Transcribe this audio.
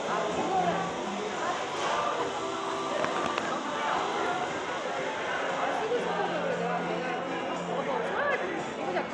(no speech)